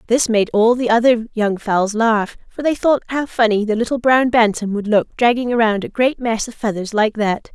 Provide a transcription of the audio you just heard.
This made all the other young fowls laugh, for they thought how funny the little brown bantam would look dragging around a great mess of feathers like that.